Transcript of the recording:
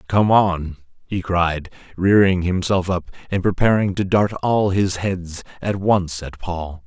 "Come on!" he cried, rearing himself up and preparing to dart all his heads at once at Paul.